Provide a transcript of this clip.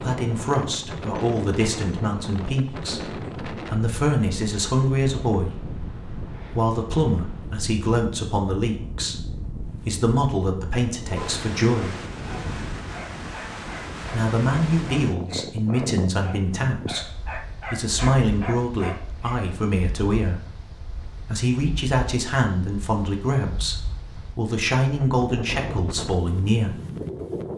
clad in frost are all the distant mountain peaks, and the furnace is as hungry as a boy, while the plumber, as he gloats upon the leaks, is the model that the painter takes for joy. Now the man who deals in mittens and in taps is a smiling broadly, eye from ear to ear, as he reaches out his hand and fondly grabs all the shining golden shekels falling near.